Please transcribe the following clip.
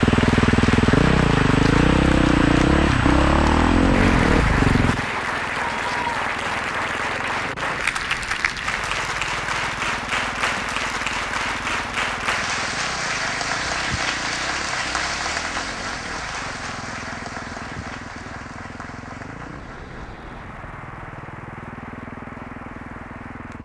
(no speech)